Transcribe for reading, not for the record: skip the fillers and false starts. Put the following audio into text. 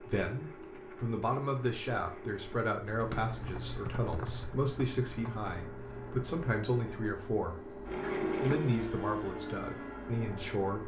Then, from the bottom of this shaft there spread out narrow passages or tunnels, mostly 6 feet high, but sometimes only 3 or 4. And in these the marble is dug, inshore,